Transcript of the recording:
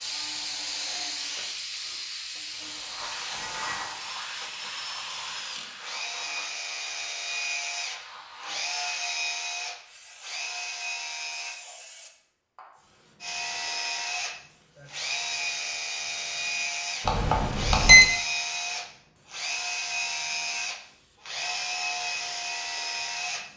(no speech)